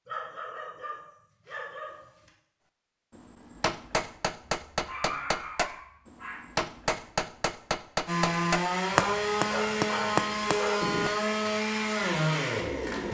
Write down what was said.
(no speech)